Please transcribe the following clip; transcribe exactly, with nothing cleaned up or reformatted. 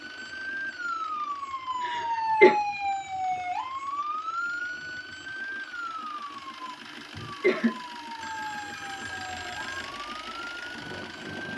(no speech)